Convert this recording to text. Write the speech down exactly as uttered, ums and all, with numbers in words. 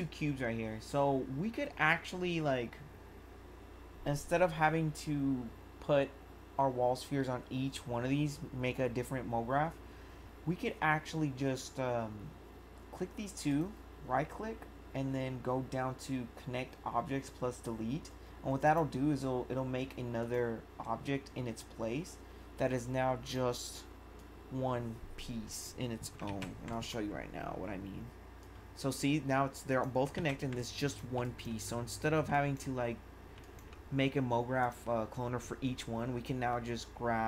two cubes right here. So we could actually, like, instead of having to put our wall spheres on each one of these, make a different MoGraph, we could actually just um, click these two, right click, and then go down to connect objects plus delete. And what that'll do is it'll, it'll make another object in its place that is now just one piece in its own. And I'll show you right now what I mean. So see, now it's they're both connected and it's just one piece. So instead of having to like make a MoGraph uh, cloner for each one, we can now just grab